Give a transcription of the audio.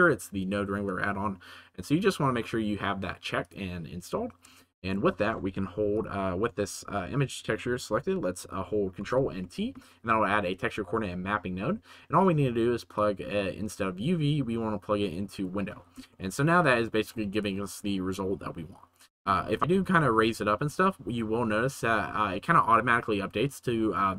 It's the Node Wrangler add-on, and so you just want to make sure you have that checked and installed. And with that, we can hold, with this image texture selected, let's hold Control and T, and that will add a texture coordinate and mapping node. And all we need to do is plug, instead of UV, we want to plug it into window. And so now that is basically giving us the result that we want. If I do kind of raise it up and stuff, you will notice that it kind of automatically updates to